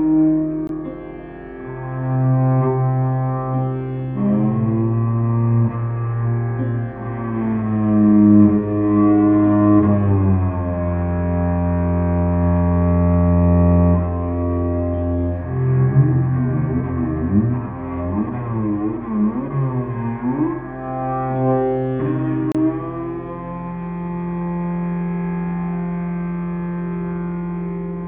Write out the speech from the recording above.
(no speech)